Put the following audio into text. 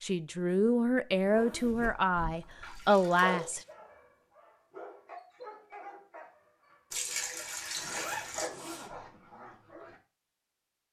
She drew her arrow to her eye. Alas!